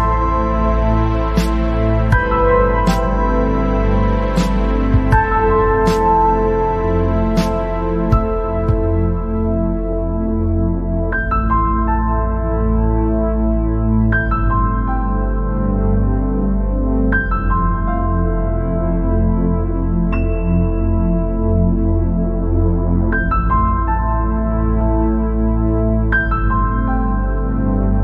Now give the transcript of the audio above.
(no speech)